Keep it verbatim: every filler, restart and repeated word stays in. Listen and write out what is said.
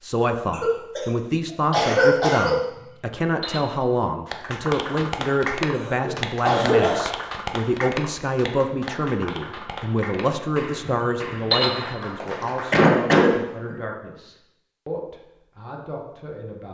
So I thought, and with these thoughts I drifted on, I cannot tell how long, until at length there appeared a vast black mass, where the open sky above me terminated, and where the luster of the stars and the light of the heavens were all surrounded in utter darkness. But our doctor in about